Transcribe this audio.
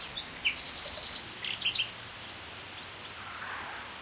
(no speech)